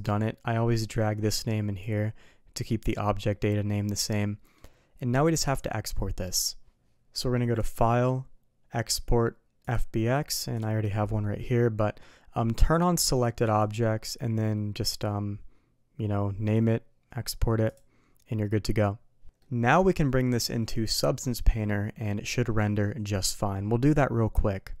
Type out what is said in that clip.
done it. I always drag this name in here to keep the object data name the same. And now we just have to export this. So we're going to go to File, Export FBX, and I already have one right here, but turn on selected objects and then just name it, export it, and you're good to go. Now we can bring this into Substance Painter and it should render just fine. We'll do that real quick.